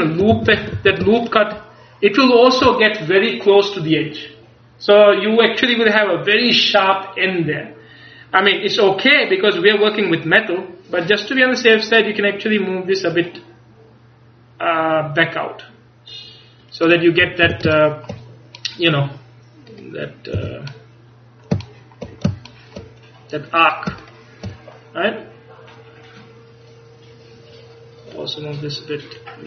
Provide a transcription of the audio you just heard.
loop cut, it will also get very close to the edge. So you actually will have a very sharp end there. I mean, it's okay because we are working with metal, but just to be on the safe side, you can actually move this a bit back out, so that you get that, that arc, right? Also move this a bit